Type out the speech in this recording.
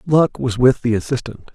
Luck was with the assistant.